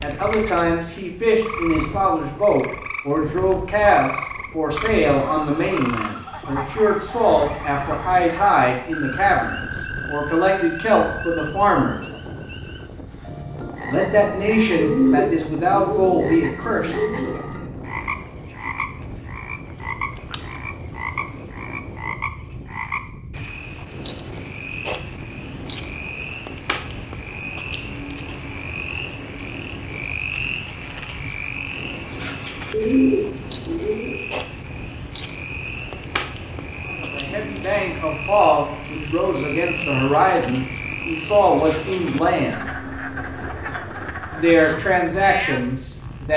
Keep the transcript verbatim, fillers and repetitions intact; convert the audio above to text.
At other times he fished in his father's boat, or drove calves for sale on the mainland, or cured salt after high tide in the caverns, or collected kelp for the farmers. Let that nation that is without gold be accursed to them. The heavy bank of fog which rose against the horizon, he saw what seemed land. Their transactions